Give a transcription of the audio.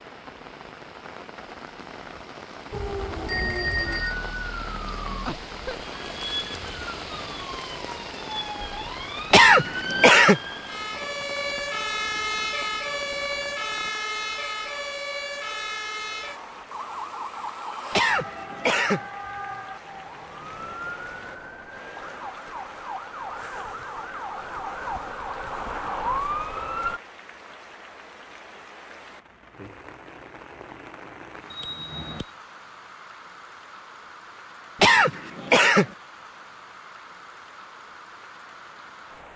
(no speech)